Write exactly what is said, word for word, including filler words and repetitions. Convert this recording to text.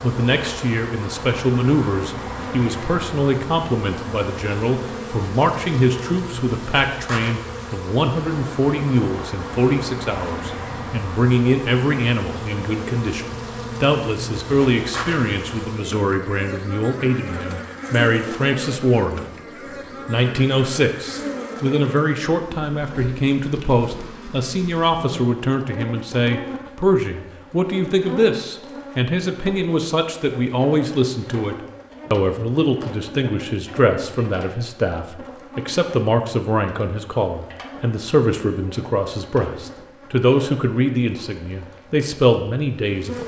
But the next year in the special maneuvers, he was personally complimented by the general for marching his troops with a pack train of one hundred forty mules in forty-six hours and bringing in every animal in good condition. Doubtless his early experience with the Missouri brand of mule aided him. Married Frances Warren. nineteen oh six. Within a very short time after he came to the post, a senior officer would turn to him and say, "Pershing, what do you think of this?" And his opinion was such that we always listened to it, however little to distinguish his dress from that of his staff, except the marks of rank on his collar and the service ribbons across his breast. To those who could read the insignia, they spelled many days of